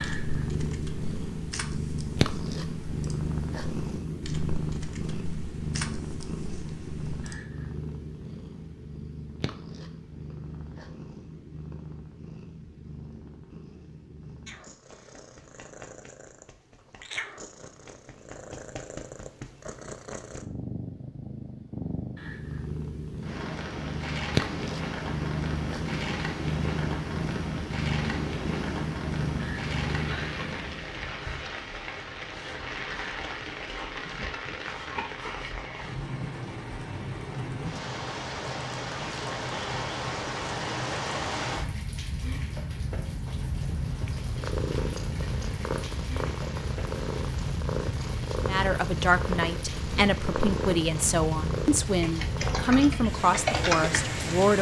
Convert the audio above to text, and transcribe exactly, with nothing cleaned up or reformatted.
Of a dark night and a propinquity and so on. Winds wind coming from across the forest roared